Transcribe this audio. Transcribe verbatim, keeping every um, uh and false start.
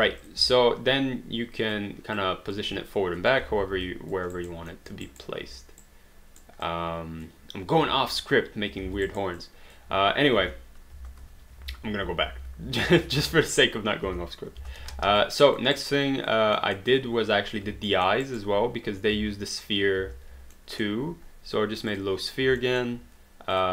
Right, so then you can kind of position it forward and back, however you, wherever you want it to be placed. Um, I'm going off script, making weird horns. Uh, anyway, I'm gonna go back, just for the sake of not going off script. Uh, so next thing uh, I did was actually did the eyes as well, because they use the sphere too. So I just made a little sphere again. Uh,